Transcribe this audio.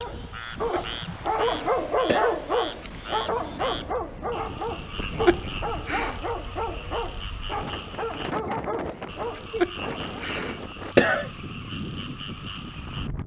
(no speech)